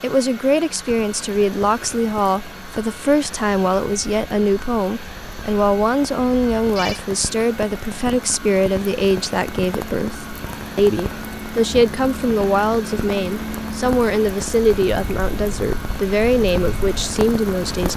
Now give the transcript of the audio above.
It was a great experience to read Locksley Hall for the first time while it was yet a new poem, and while one's own young life was stirred by the prophetic spirit of the age that gave it birth. Lady, though she had come from the wilds of Maine, somewhere in the vicinity of Mount Desert, the very name of which seemed in those days